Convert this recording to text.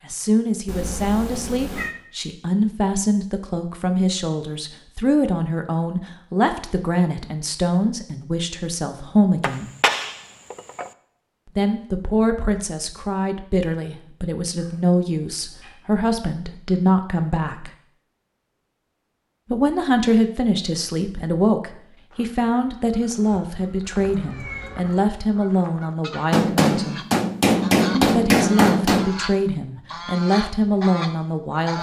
As soon as he was sound asleep, she unfastened the cloak from his shoulders, threw it on her own, left the granite and stones, and wished herself home again. Then the poor princess cried bitterly, but it was of no use. Her husband did not come back. But when the hunter had finished his sleep and awoke, he found that his love had betrayed him and left him alone on the wild mountain.